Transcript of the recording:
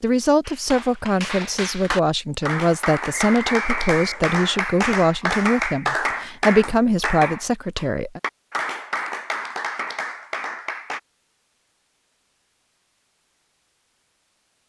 The result of several conferences with Washington was that the senator proposed that he should go to Washington with him and become his private secretary.